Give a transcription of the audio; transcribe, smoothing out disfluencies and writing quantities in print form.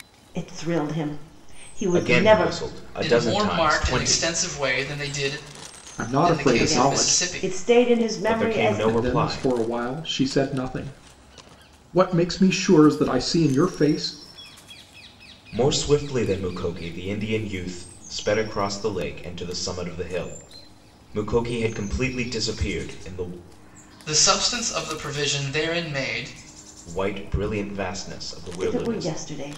It thrilled him. He would never whistled a dozen times. Marked in an extensive way than they did. I'm not afraid of knowledge. It stayed in his memory as no reply. Then, for a while, she said nothing. What makes me sure is that I see in your face. More swiftly than Mukoki, the Indian youth sped across the lake and to the summit of the hill. Mukoki had completely disappeared in the substance of the provision therein made. White, brilliant vastness of the wilderness. If it were yesterday,